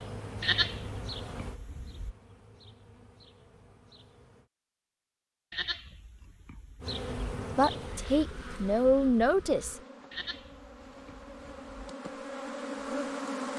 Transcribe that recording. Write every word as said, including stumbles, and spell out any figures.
But take no notice.